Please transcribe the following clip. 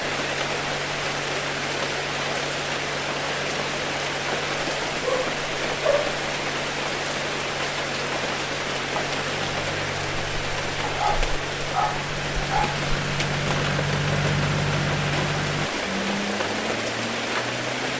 (no speech)